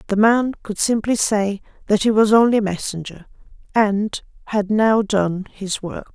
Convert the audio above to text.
The man could simply say that he was only a messenger, and had now done his work.